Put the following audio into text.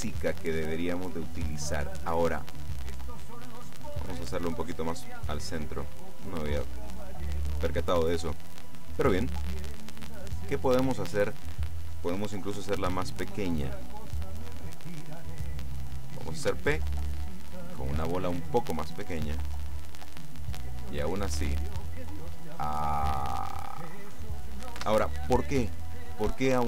que deberíamos de utilizar. Ahora vamos a hacerlo un poquito más al centro. No había percatado de eso, pero bien. ¿Qué podemos hacer? Podemos incluso hacerla más pequeña. Vamos a hacer P con una bola un poco más pequeña, y aún así ahora, ¿por qué? ¿Por qué aún